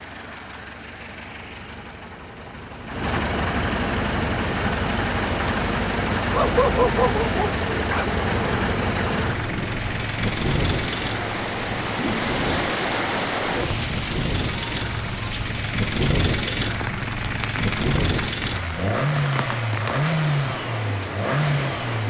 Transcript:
(no speech)